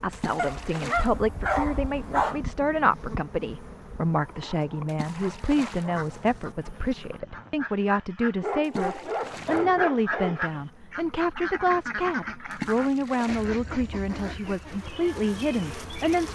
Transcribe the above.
I seldom sing in public for fear they might want me to start an opera company, remarked the Shaggy Man, who was pleased to know his effort was appreciated. Think what he ought to do to save her. Another leaf bent down and captured the glass cat, rolling around the little creature until she was completely hidden, and then